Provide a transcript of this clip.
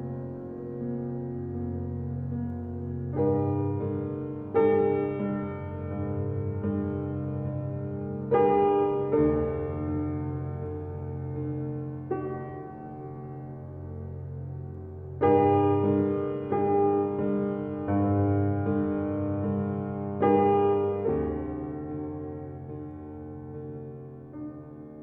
(no speech)